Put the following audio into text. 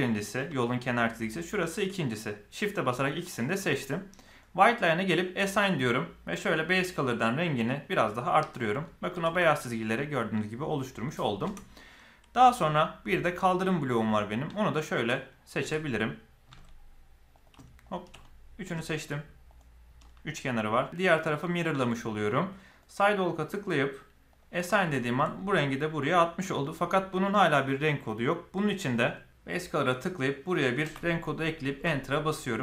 birincisi, yolun kenar çizgisi, şurası ikincisi. Shift'e basarak ikisini de seçtim. White line'a gelip assign diyorum ve şöyle base color'dan rengini biraz daha arttırıyorum. Bakın o beyaz çizgileri gördüğünüz gibi oluşturmuş oldum. Daha sonra bir de kaldırım bloğum var benim. Onu da şöyle seçebilirim. Hop. Üçünü seçtim. Üç kenarı var. Diğer tarafı mirrorlamış oluyorum. Sidewalk'a tıklayıp assign dediğim an bu rengi de buraya atmış oldu. Fakat bunun hala bir renk kodu yok. Bunun için de base color'a tıklayıp buraya bir renk kodu ekleyip enter'a basıyorum.